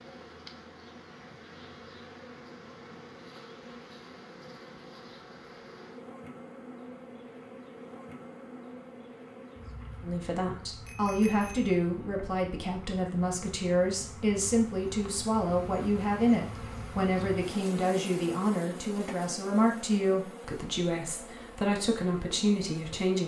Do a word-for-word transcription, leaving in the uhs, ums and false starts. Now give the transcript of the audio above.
Only for that. All you have to do, replied the captain of the musketeers, is simply to swallow what you have in it, whenever the king does you the honour to address a remark to you. At the Jewess, that I took an opportunity of changing